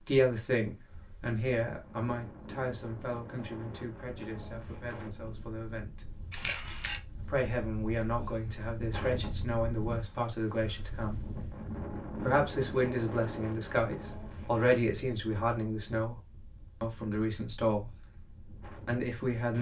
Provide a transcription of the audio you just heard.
The other thing, and here are my tiresome fellow countrymen too prejudiced to have prepared themselves for the event. Pray heaven we are not going to have this wretched snow and the worst part of the glacier to come. Perhaps this wind is a blessing in disguise. Already it seems to be hardening the snow from the recent storm, and if we had